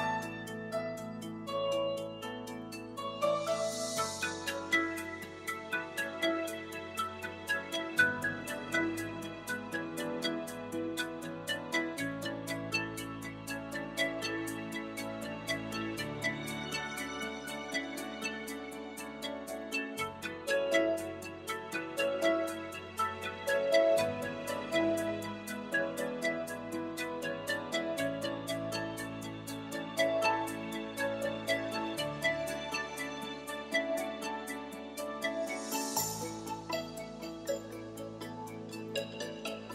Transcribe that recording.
(no speech)